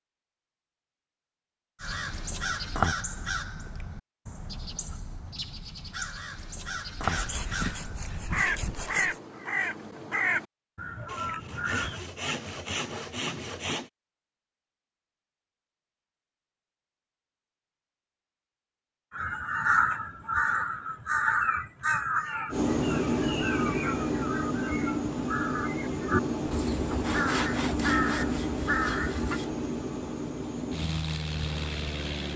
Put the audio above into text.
(no speech)